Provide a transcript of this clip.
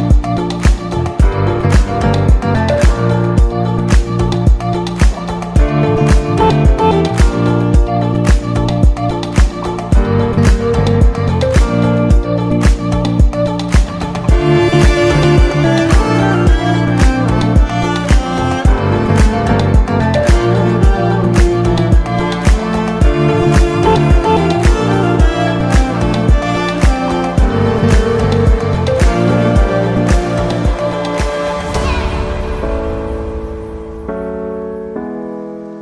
(no speech)